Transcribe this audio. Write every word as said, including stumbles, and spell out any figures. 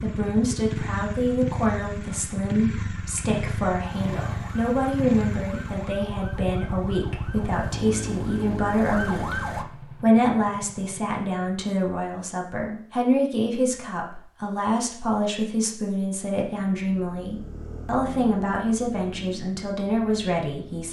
The broom stood proudly in the corner with a slim stick for a handle. Nobody remembered that they had been a week without tasting either butter or meat. When at last they sat down to the royal supper, Henry gave his cup a last polish with his spoon and set it down dreamily. Tell a thing about his adventures until dinner was ready, he said.